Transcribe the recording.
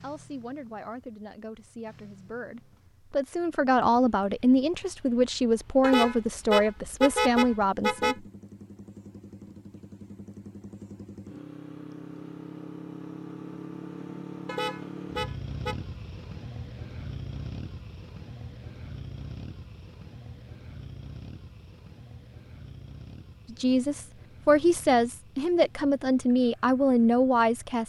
Elsie wondered why Arthur did not go to see after his bird, but soon forgot all about it in the interest with which she was poring over the story of the Swiss Family Robinson. Jesus, for he says, Him that cometh unto me I will in no wise cast